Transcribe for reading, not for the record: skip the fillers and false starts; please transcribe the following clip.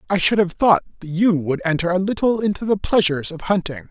I should have thought you would enter a little into the pleasures of hunting.